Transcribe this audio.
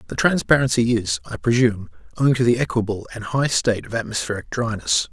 The transparency is, I presume, owing to the equable and high state of atmospheric dryness.